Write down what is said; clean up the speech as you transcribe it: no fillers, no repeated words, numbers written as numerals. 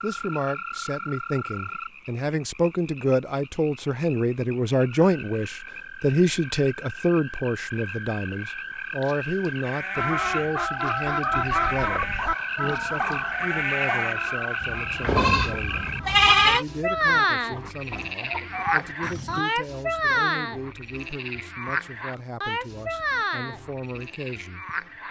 This remark set me thinking, and having spoken to Good, I told Sir Henry that it was our joint wish that he should take a third portion of the diamonds, or if he would not, that his share should be handed to his brother, who had suffered even more than ourselves on the chance of getting them. But we did accomplish it somehow, and to give its details would only be to reproduce much of what happened to us on the former occasion.